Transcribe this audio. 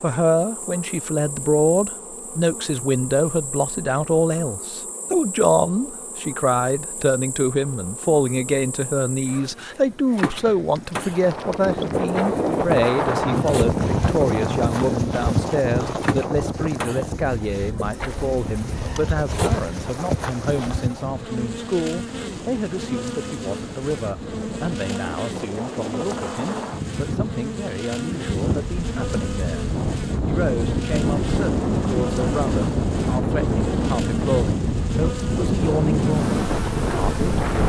For her, when she fled abroad, Noakes's window had blotted out all else. "Oh, John," she cried, turning to him and falling again to her knees, "I do so want to forget what I have been," prayed as he followed the victorious young woman downstairs, that l'esprit de l'escalier might recall him. But as Clarence had not come home since afternoon school, they had assumed that he was at the river, and they now assumed from the look of him that something very unusual had been happening there. He rose and came uncertainly towards her brother, half threatening and half imploring. So was he yawning for her? Hardly.